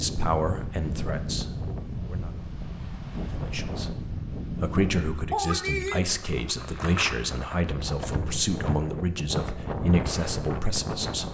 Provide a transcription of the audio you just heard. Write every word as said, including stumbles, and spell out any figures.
its power and threats were not glacials. A creature who could exist in the ice caves of the glaciers and hide himself from pursuit among the ridges of inaccessible precipices.